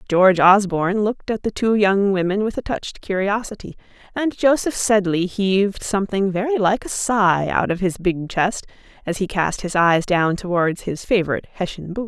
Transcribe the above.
George Osborne looked at the two young women with a touched curiosity, and Joseph Sedley heaved something very like a sigh out of his big chest as he cast his eyes down towards his favourite Hessian boot.